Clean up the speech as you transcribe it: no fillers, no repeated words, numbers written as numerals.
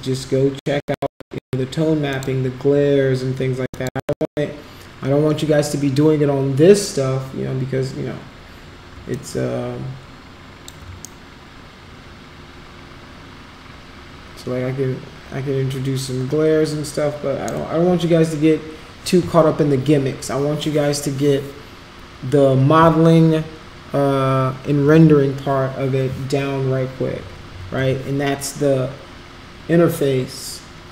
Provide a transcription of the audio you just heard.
just go check out the tone mapping, the glares and things like that. I don't want you guys to be doing it on this stuff, you know, because, you know, it's so like I can introduce some glares and stuff, but I don't want you guys to get too caught up in the gimmicks. I want you guys to get the modeling and rendering part of it down right quick, right? And that's the interface